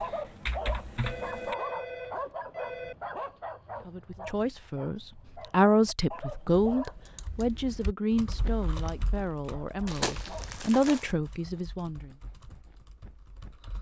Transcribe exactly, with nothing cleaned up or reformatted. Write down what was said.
Covered with choice furs, arrows tipped with gold, wedges of a green stone like beryl or emerald, and other trophies of his wandering.